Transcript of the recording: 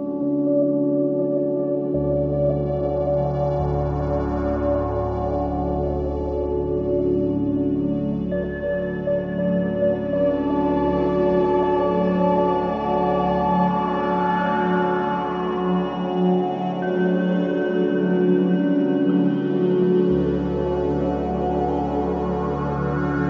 (no speech)